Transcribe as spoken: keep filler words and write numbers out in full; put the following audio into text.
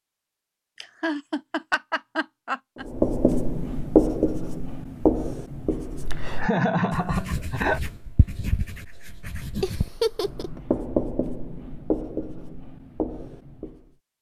(no speech)